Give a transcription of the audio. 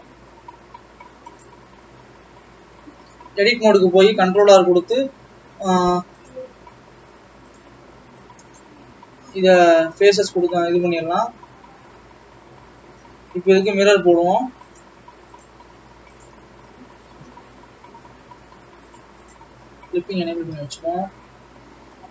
Edit மோடுக்கு போய் control R கொடுத்து இத ஃபேஸஸ் கொடுக்க இது பண்ணிடலாம். இப்போ இதுக்கு மிரர் போடுவோம். கிளிப்பிங் எனேபிள் பண்ணி வச்சுப்போம்.